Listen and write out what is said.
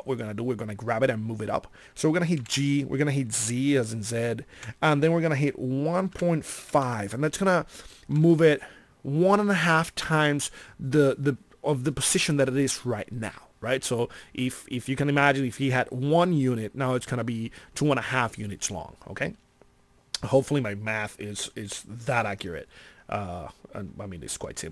we're going to do, we're going to grab it and move it up. So we're going to hit G, we're going to hit Z as in Z, and then we're going to hit 1.5, and that's going to move it 1.5 times the position that it is right now, right? So if you can imagine, if he had 1 unit, now it's going to be 2.5 units long, okay? Hopefully my math is that accurate. And I mean, it's quite simple.